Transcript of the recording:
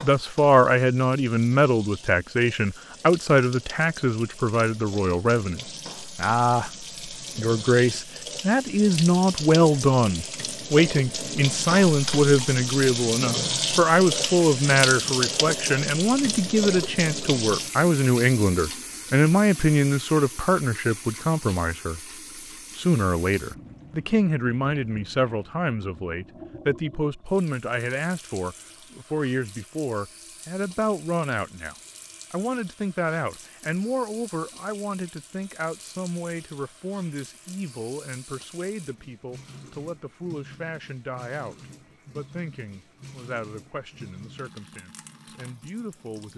Thus far, I had not even meddled with taxation, outside of the taxes which provided the royal revenue. Ah, your grace, that is not well done. Waiting in silence would have been agreeable enough, for I was full of matter for reflection and wanted to give it a chance to work. I was a New Englander, and in my opinion this sort of partnership would compromise her, sooner or later. The king had reminded me several times of late that the postponement I had asked for 4 years before had about run out now. I wanted to think that out, and moreover, I wanted to think out some way to reform this evil and persuade the people to let the foolish fashion die out. But thinking was out of the question in the circumstance, and beautiful was